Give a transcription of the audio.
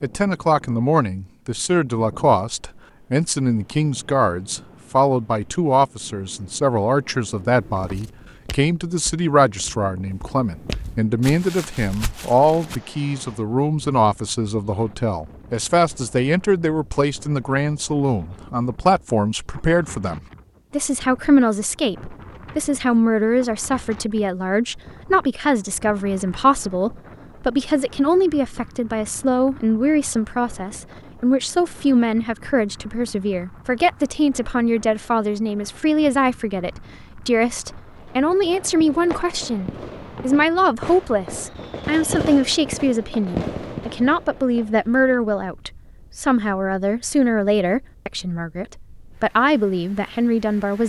At 10 o'clock in the morning, the Sieur de Lacoste, ensign in the King's Guards, followed by 2 officers and several archers of that body, came to the city registrar named Clement, and demanded of him all the keys of the rooms and offices of the hotel. As fast as they entered, they were placed in the grand saloon, on the platforms prepared for them. This is how criminals escape. This is how murderers are suffered to be at large, not because discovery is impossible, but because it can only be effected by a slow and wearisome process in which so few men have courage to persevere. Forget the taint upon your dead father's name as freely as I forget it, dearest, and only answer me one question. Is my love hopeless? I am something of Shakespeare's opinion. I cannot but believe that murder will out, somehow or other, sooner or later, Margaret. But I believe that Henry Dunbar was